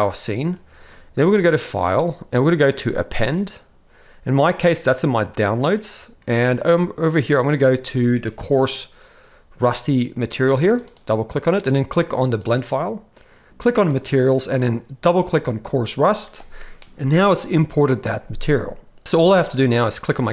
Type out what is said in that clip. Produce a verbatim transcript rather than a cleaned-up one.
our scene. Then we're going to go to File, and we're going to go to Append. In my case, that's in my downloads. And um, over here, I'm going to go to the coarse rusty material here. Double click on it, and then click on the blend file. Click on the materials, and then double click on coarse rust. And now it's imported that material. So all I have to do now is click on my